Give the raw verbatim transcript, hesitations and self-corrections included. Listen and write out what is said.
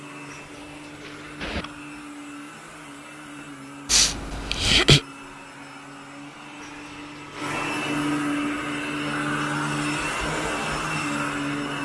(no speech)